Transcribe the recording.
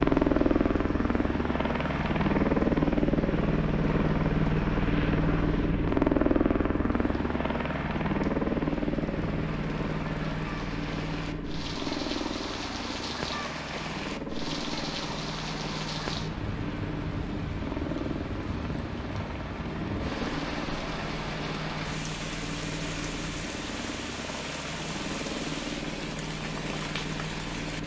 (no speech)